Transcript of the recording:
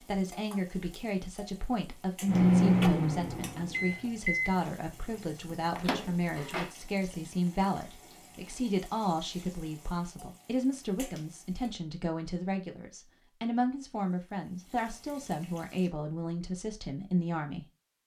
that his anger could be carried to such a point of inconceivable resentment as to refuse his daughter a privilege without which her marriage would scarcely seem valid, exceeded all she could believe possible. It is Mr. Wickham's intention to go into the regulars, and among his former friends there are still some who are able and willing to assist him in the army.